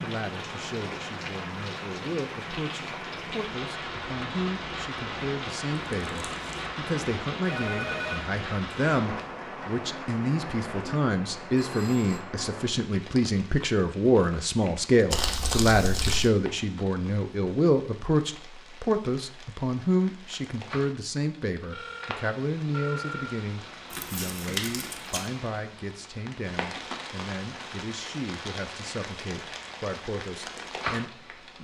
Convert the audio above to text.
ladder to show that she's very no ill will approached Porthos, upon whom she conferred the same favor, because they hunt my game and I hunt them, which in these peaceful times is for me a sufficiently pleasing picture of war on a small scale. The latter, to show that she bore no ill will, approached Porthos, upon whom she conferred the same favor. The cavalier kneels at the beginning, the young lady by and by gets tamed down, and then it is she who has to supplicate, cried Porthos. And